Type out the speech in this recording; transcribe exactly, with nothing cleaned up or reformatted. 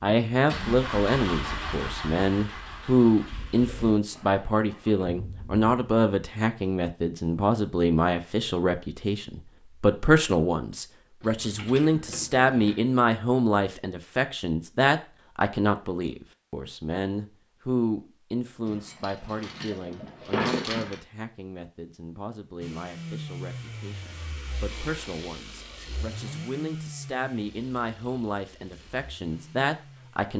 I have political enemies, of course, men who, influenced by party feeling, are not above attacking methods and possibly my official reputation, but personal ones, wretches willing to stab me in my home life and affections, that I cannot believe. Of course, men who, influenced by party feeling, are not above attacking methods and possibly my official reputation, but personal ones, wretches willing to stab me in my home life and affections, that I cannot